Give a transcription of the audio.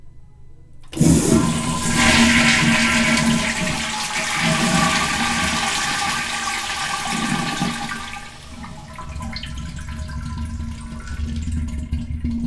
(no speech)